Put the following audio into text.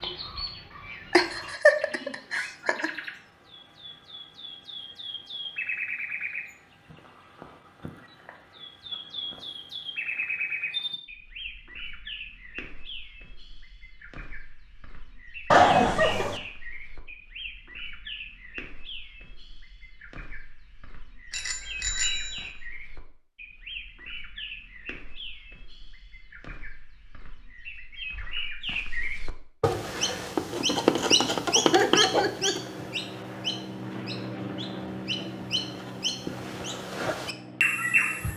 (no speech)